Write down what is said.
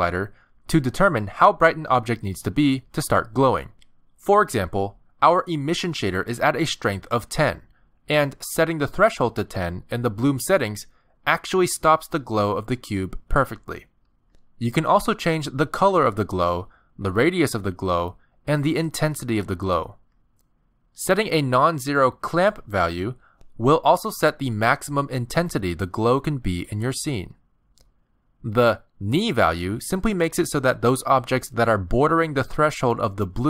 slider to determine how bright an object needs to be to start glowing. For example, our emission shader is at a strength of 10, and setting the threshold to 10 in the bloom settings actually stops the glow of the cube perfectly. You can also change the color of the glow, the radius of the glow, and the intensity of the glow. Setting a non-zero clamp value will also set the maximum intensity the glow can be in your scene. The Ni value simply makes it so that those objects that are bordering the threshold of the bloom